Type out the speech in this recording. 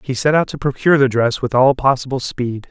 He set out to procure the dress with all possible speed.